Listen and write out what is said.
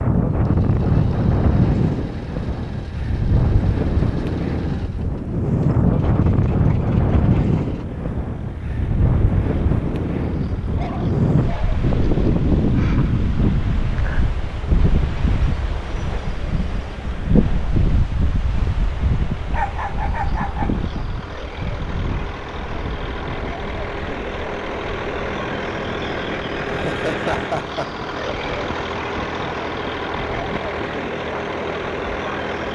(no speech)